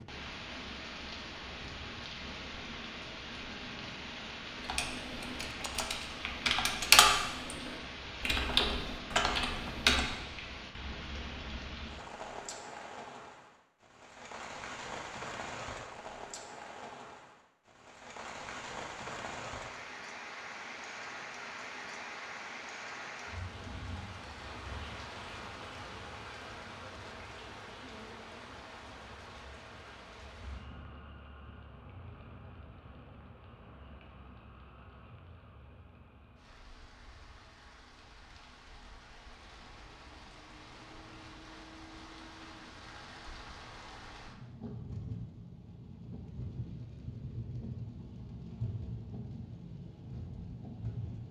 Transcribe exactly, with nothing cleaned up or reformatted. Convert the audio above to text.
(no speech)